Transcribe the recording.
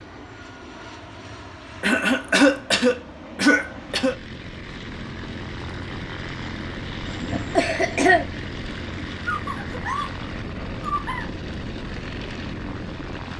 (no speech)